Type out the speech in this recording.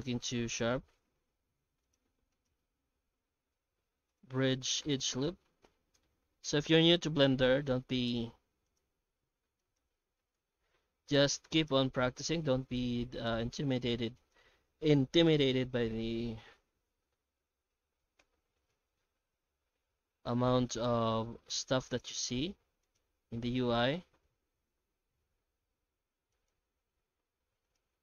looking too sharp. Bridge edge loop. So if you're new to Blender, just keep on practicing. Don't be intimidated by the amount of stuff that you see in the UI.